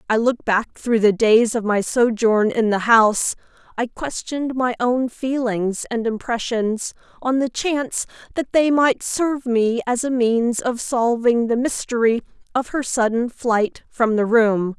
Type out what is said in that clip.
I look back through the days of my sojourn in the house. I questioned my own feelings and impressions on the chance that they might serve me as a means of solving the mystery of her sudden flight from the room.